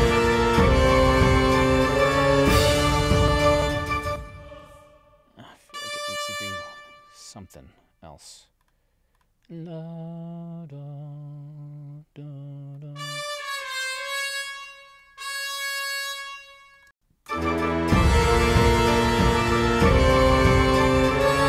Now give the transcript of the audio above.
Something else. La, da, da, da.